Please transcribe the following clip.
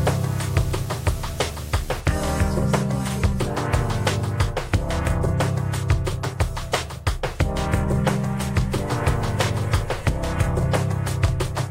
(no speech)